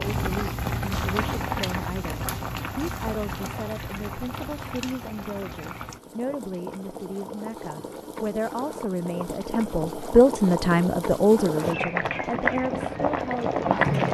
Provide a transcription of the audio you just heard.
delicious praying idols. These idols were set up in their principal cities and villages, notably in the city of Mecca, where there also remained a temple built in the time of the older religion that the Arabs still held